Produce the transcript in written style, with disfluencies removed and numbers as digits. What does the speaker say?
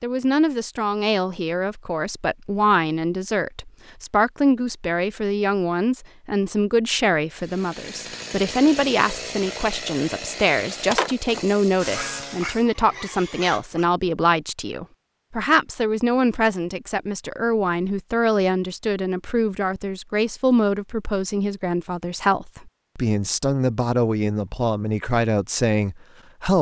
There was none of the strong ale here, of course, but wine and dessert, sparkling gooseberry for the young ones, and some good sherry for the mothers. But if anybody asks any questions upstairs, just you take no notice, and turn the talk to something else, and I'll be obliged to you." Perhaps there was no one present except Mr. Irwine who thoroughly understood and approved Arthur's graceful mode of proposing his grandfather's health. Being stung the bodily in the plum, and he cried out, saying,